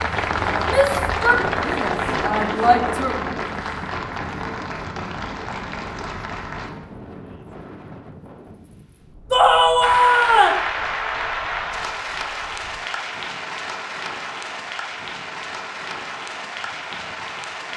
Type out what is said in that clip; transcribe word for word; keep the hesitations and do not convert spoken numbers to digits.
Mister Yes, I'd like to...